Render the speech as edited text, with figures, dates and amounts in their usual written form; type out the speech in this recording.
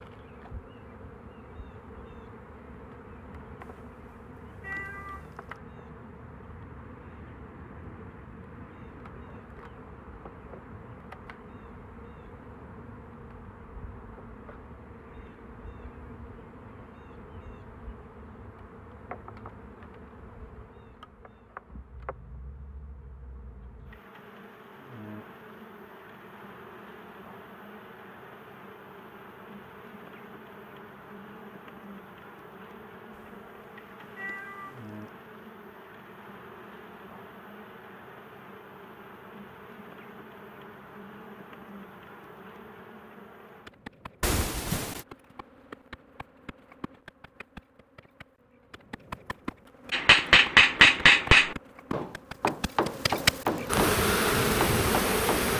(no speech)